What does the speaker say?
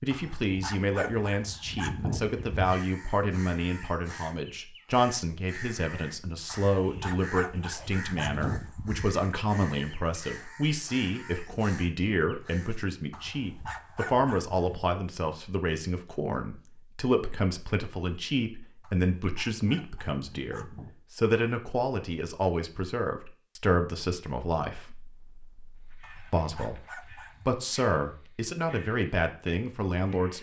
But if you please, you may let your lands cheap, and so get the value part in money and part in homage. Johnson gave his evidence in a slow, deliberate, and distinct manner, which was uncommonly impressive. We see, if corn be dear, and butcher's meat cheap, the farmers all apply themselves to the raising of corn, till it becomes plentiful and cheap, and then butcher's meat becomes dear, so that inequality is always preserved. Disturb the system of life. Boswell. But, sir, is it not a very bad thing for landlords